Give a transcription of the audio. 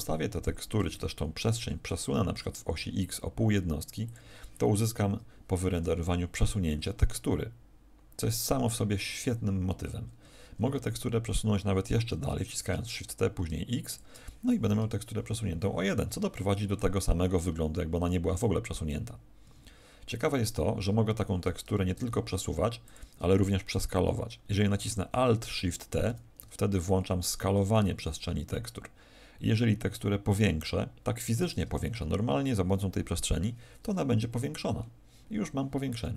ustawię te tekstury, czy też tą przestrzeń przesunę na przykład w osi X o pół jednostki, to uzyskam po wyrenderowaniu przesunięcie tekstury, co jest samo w sobie świetnym motywem. Mogę teksturę przesunąć nawet jeszcze dalej, wciskając Shift-T, później X, no i będę miał teksturę przesuniętą o 1, co doprowadzi do tego samego wyglądu, jakby ona nie była w ogóle przesunięta. Ciekawe jest to, że mogę taką teksturę nie tylko przesuwać, ale również przeskalować. Jeżeli nacisnę Alt-Shift-T, wtedy włączam skalowanie przestrzeni tekstur. Jeżeli teksturę powiększę, tak fizycznie powiększę, normalnie za pomocą tej przestrzeni, to ona będzie powiększona. I już mam powiększenie.